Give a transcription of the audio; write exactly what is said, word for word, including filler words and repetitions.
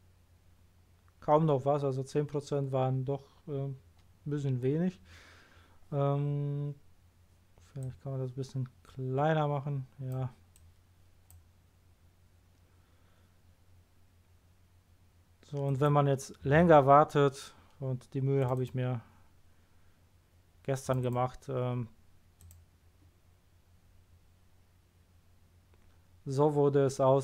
kaum noch was, also zehn Prozent waren doch äh, ein bisschen wenig. Ähm, vielleicht kann man das ein bisschen kleiner machen, ja. So, und wenn man jetzt länger wartet, und die Mühe habe ich mir gestern gemacht, ähm, so wurde es aus.